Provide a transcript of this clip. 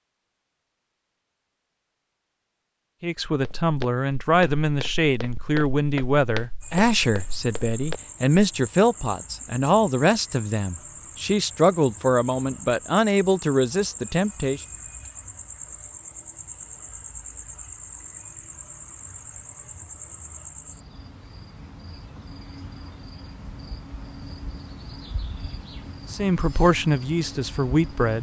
cakes with a tumbler, and dry them in the shade in clear windy weather." "Asher," said Betty, "and Mr. Philpotts, and all the rest of them." She struggled for a moment, but unable to resist the temptation. Same proportion of yeast as for wheat bread.